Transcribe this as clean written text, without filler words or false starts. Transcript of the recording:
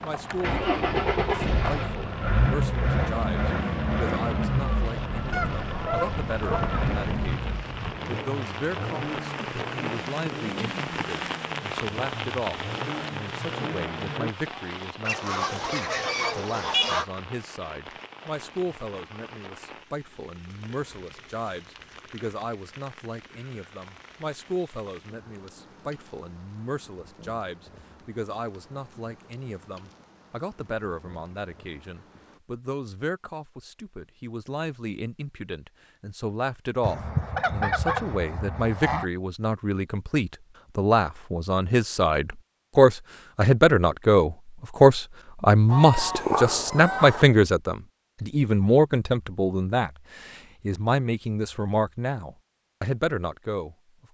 My school was delightful, merciless jibes, because I was not like any of them. I got the better of them on that occasion, with those Wehrkräfte. He was lively and interested, and so laughed it off, and in such a way that my victory was not really complete. The laugh was on his side. My schoolfellows met me with spiteful and merciless jibes, because I was not like any of them. My schoolfellows met me with spiteful and merciless jibes, because I was not like any of them. I got the better of him on that occasion, but though Zverkov was stupid, he was lively and impudent, and so laughed it off, and in such a way that my victory was not really complete. The laugh was on his side. Of course, I had better not go. Of course, I must just snap my fingers at them. And even more contemptible than that is my making this remark now. I had better not go.